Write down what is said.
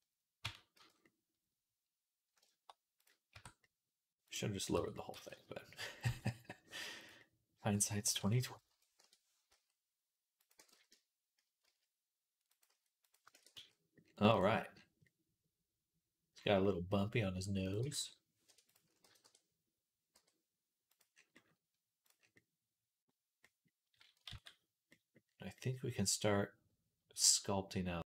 Should have just lowered the whole thing, but hindsight's 20/20. All right. He's got a little bumpy on his nose. I think we can start sculpting out